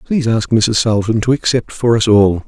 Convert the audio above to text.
Please ask Mrs. Sullivan to accept for us all.